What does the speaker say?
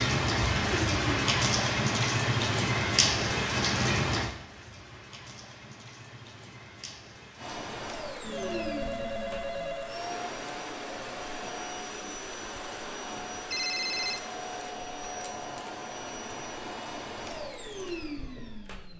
(no speech)